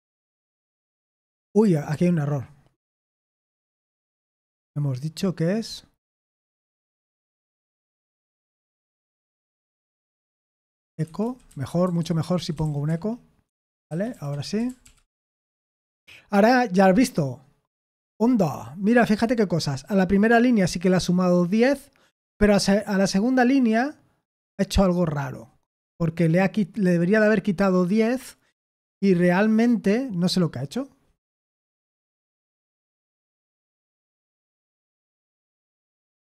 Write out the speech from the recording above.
Uy, aquí hay un error. Hemos dicho que es... eco. Mejor, mucho mejor si pongo un eco. Vale, ahora sí. Ahora ya has visto. Onda. Mira, fíjate qué cosas. A la primera línea sí que le ha sumado 10, pero a la segunda línea ha hecho algo raro. Porque le debería de haber quitado 10 y realmente no sé lo que ha hecho.